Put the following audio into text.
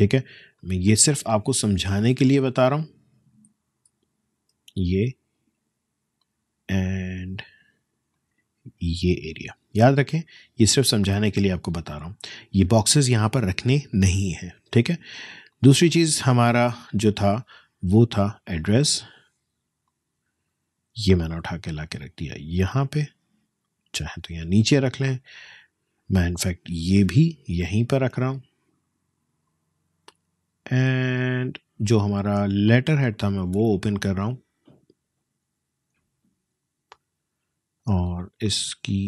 ठीक है, मैं ये सिर्फ आपको समझाने के लिए बता रहा हूँ। ये एंड ये एरिया याद रखें, ये सिर्फ समझाने के लिए आपको बता रहा हूँ, ये बॉक्सेस यहाँ पर रखने नहीं हैं, ठीक है। दूसरी चीज़ हमारा जो था वो था एड्रेस, ये मैंने उठा के ला के रख दिया यहाँ पे, चाहे तो यहाँ नीचे रख लें, मैं इनफैक्ट ये भी यहीं पर रख रहा हूँ। एंड जो हमारा लेटर हेड था मैं वो ओपन कर रहा हूँ और इसकी